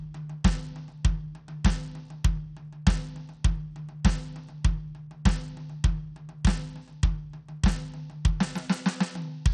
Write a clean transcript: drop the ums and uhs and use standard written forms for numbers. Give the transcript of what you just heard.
(no speech)